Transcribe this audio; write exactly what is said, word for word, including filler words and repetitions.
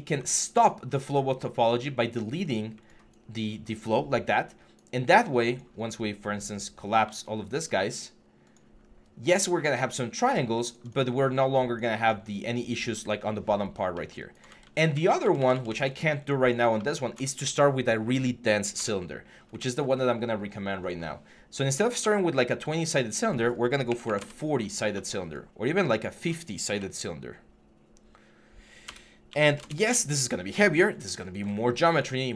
can stop the flow of topology by deleting the, the flow like that. And that way, once we, for instance, collapse all of this, guys, yes, we're going to have some triangles, but we're no longer going to have the any issues like on the bottom part right here. And the other one, which I can't do right now on this one, is to start with a really dense cylinder, which is the one that I'm going to recommend right now. So instead of starting with like a twenty-sided cylinder, we're going to go for a forty-sided cylinder, or even like a fifty-sided cylinder. And yes, this is going to be heavier, this is going to be more geometry,